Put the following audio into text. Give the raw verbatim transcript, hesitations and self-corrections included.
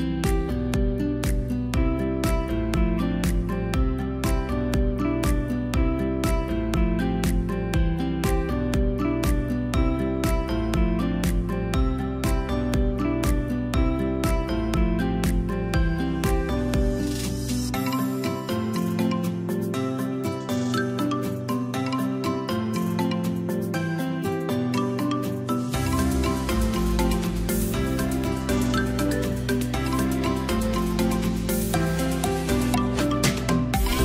(no speech)